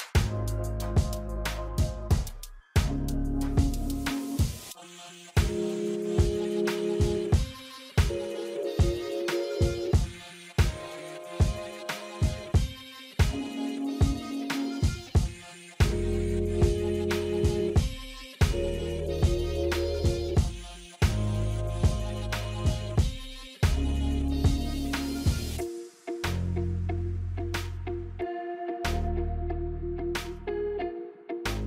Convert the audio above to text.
(no speech)